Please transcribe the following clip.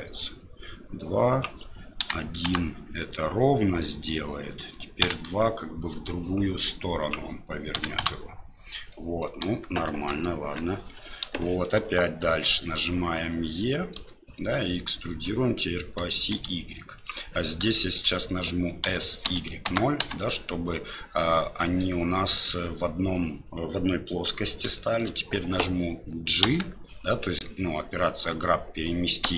2, 1 это ровно сделает. Теперь 2 как бы в другую сторону он повернет его. Вот, ну нормально, ладно. Вот, опять дальше нажимаем Е, да, и экструдируем теперь по оси Y. А здесь я сейчас нажму SY0, да, чтобы они у нас в одной плоскости стали. Теперь нажму G, да, то есть, ну, операция Grab переместить.